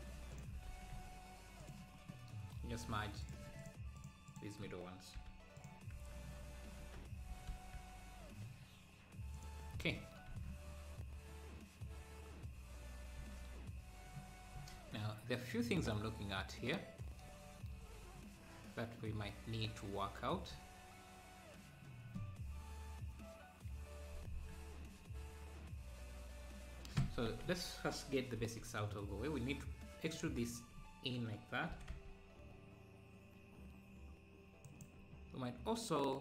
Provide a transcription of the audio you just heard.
Yes, Madge. Please meet once. Okay. Now, there are a few things I'm looking at here that we might need to work out. So let's first get the basics out of the way. We need to extrude this in like that. We might also